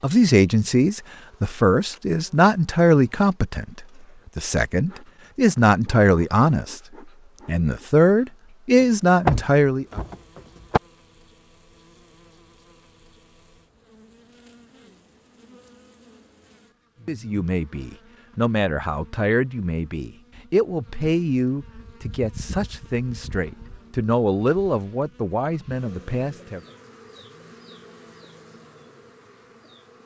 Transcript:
Of these agencies, the first is not entirely competent, the second is not entirely honest, and the third is not entirely honest. Busy you may be, no matter how tired you may be, it will pay you to get such things straight, to know a little of what the wise men of the past have.